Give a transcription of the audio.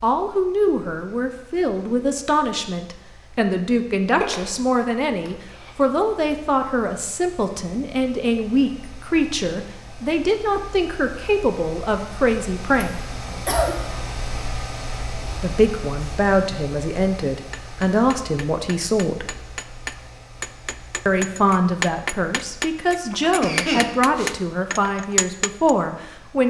All who knew her were filled with astonishment, and the Duke and Duchess more than any, for though they thought her a simpleton and a weak creature, they did not think her capable of crazy prank. The big one bowed to him as he entered, and asked him what he sought. Very fond of that purse, because Joan had brought it to her 5 years before, when